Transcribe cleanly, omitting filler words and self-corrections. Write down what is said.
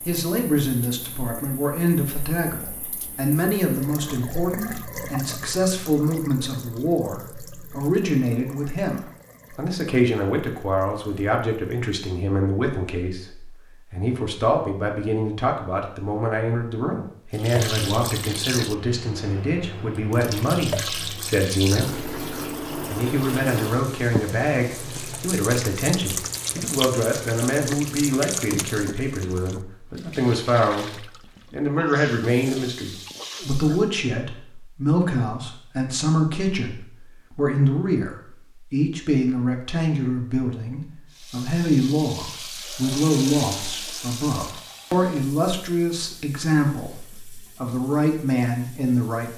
His labors in this department were indefatigable, and many of the most important and successful movements of the war originated with him. On this occasion I went to Quarles with the object of interesting him in the Witham case, and he forestalled me by beginning to talk about it the moment I entered the room. A man who had walked a considerable distance in a ditch would be wet and muddy, said Zena. And if he were met on the road carrying a bag, he would arrest attention. He was well dressed, and a man who would be likely to carry papers with him, but nothing was found, and the murder had remained a mystery. But the woodshed, milk house, and summer kitchen were in the rear, each being a rectangular building of heavy logs with low lofts above. Or illustrious example of the right man in the right